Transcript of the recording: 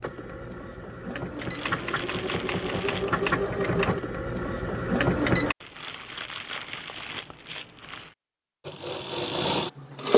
(no speech)